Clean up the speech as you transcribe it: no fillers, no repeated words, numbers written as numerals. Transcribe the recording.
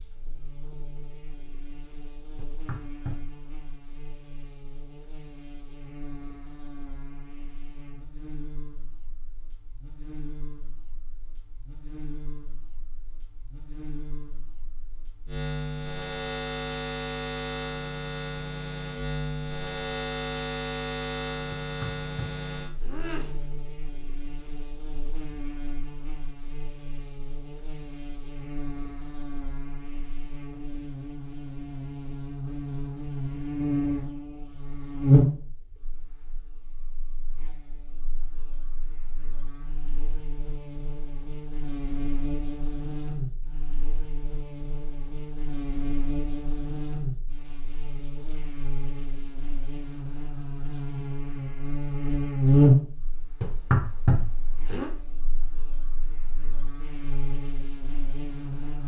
(no speech)